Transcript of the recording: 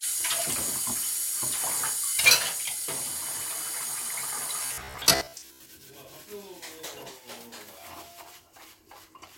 (no speech)